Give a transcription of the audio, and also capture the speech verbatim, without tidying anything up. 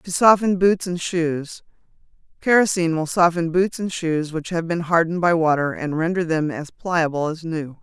To soften boots and shoes. Kerosene will soften boots and shoes which have been hardened by water and render them as pliable as new.